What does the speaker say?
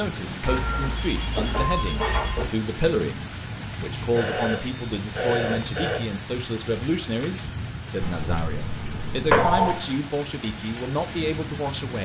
notice posted in streets under the heading "To the Pillory," which calls upon the people to destroy the Mensheviki and socialist revolutionaries, said Nazario. It's a crime which you Bolsheviki will not be able to wash away.